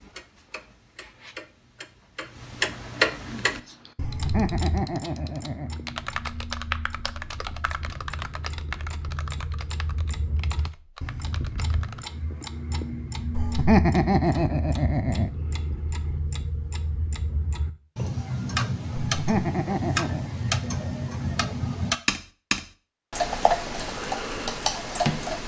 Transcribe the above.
(no speech)